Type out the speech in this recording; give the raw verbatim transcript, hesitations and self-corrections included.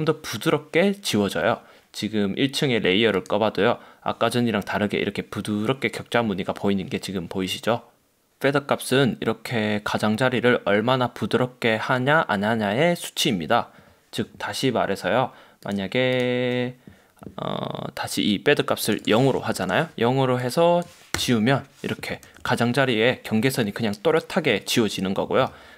더 부드럽게 지워져요. 지금 일 층의 레이어를 꺼봐도요. 아까 전이랑 다르게 이렇게 부드럽게 격자 무늬가 보이는 게 지금 보이시죠? 페더 값은 이렇게 가장자리를 얼마나 부드럽게 하냐 안 하냐의 수치입니다. 즉 다시 말해서요. 만약에 어, 다시 이 페더 값을 영으로 하잖아요. 영으로 해서 지우면 이렇게 가장자리에 경계선이 그냥 또렷하게 지워지는 거고요.